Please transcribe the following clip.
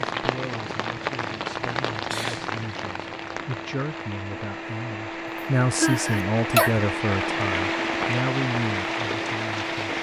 It jerked me without aim, now ceasing altogether for a time. Now renewed.